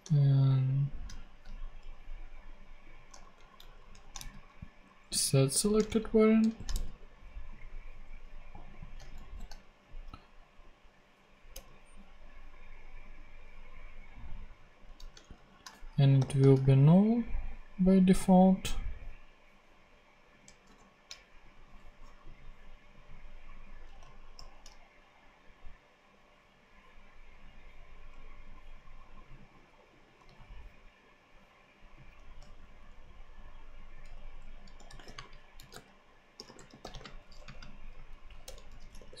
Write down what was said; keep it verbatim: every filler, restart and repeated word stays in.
And set selected variant. And it will be null by default.